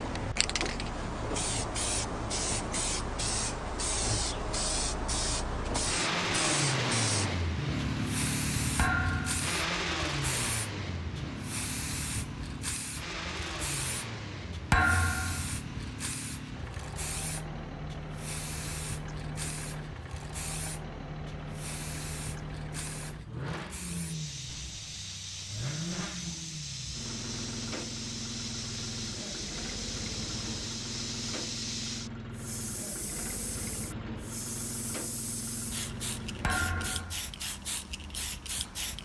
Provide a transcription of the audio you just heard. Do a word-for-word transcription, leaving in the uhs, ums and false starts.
(no speech)